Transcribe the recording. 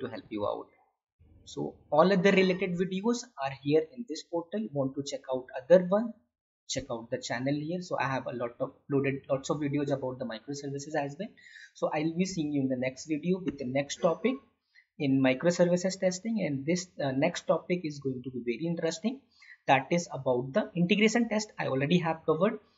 to help you out. So all other related videos are here in this portal. Want to check out other one? Check out the channel here. So I have uploaded lots of videos about the microservices as well. So I'll be seeing you in the next video with the next topic in microservices testing, and this next topic is going to be very interesting. That is about the integration test. I already have covered.